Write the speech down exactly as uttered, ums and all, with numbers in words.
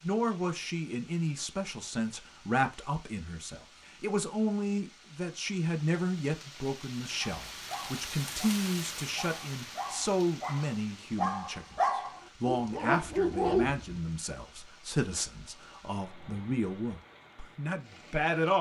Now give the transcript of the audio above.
nor was she in any special sense wrapped up in herself. It was only that she had never yet broken the shell, which continues to shut in so many human chickens, long after they imagine themselves citizens of the real world. Not bad at all.